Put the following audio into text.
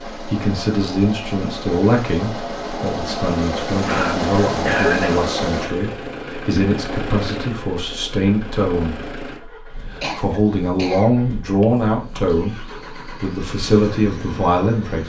He considers the instrument still lacking, notwithstanding its functional development during the last century, is in its capacity for sustained tone, for holding a long, drawn-out tone with the facility of the violin, for example.